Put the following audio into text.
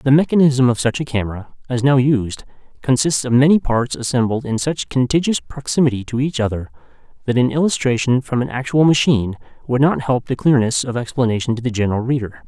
The mechanism of such a camera, as now used, consists of many parts assembled in such contiguous proximity to each other that an illustration from an actual machine would not help the clearness of explanation to the general reader.